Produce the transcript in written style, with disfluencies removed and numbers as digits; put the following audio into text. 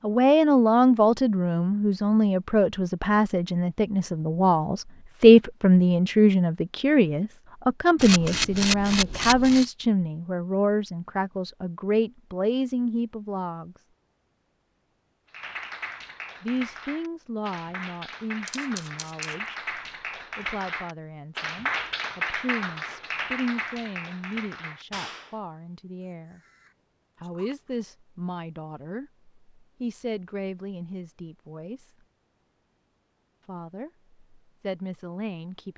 Away in a long vaulted room, whose only approach was a passage in the thickness of the walls, safe from the intrusion of the curious, a company is sitting round a cavernous chimney where roars and crackles a great blazing heap of logs. "These things lie not in human knowledge," replied Father Anselm. A plume of spitting flame immediately shot far into the air. "How is this, my daughter?" he said gravely in his deep voice. "Father," said Miss Elaine, keeping